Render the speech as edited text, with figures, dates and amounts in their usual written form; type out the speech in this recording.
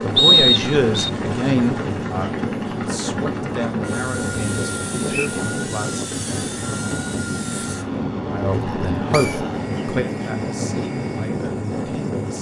The voyageurs again are swept down the narrow end of turbulent floods. They hope to clear out the sea.